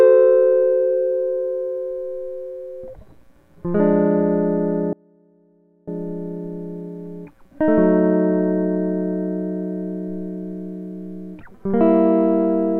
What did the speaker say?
(no speech)